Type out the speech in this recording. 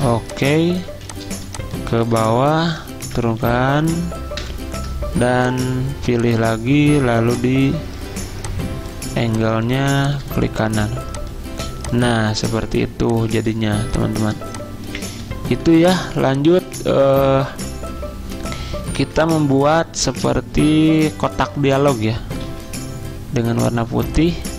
Oke, ke bawah turunkan dan pilih lagi, lalu di angle-nya klik kanan. Nah, seperti itu jadinya teman-teman. Itu ya, lanjut kita membuat seperti kotak dialog ya, dengan warna putih.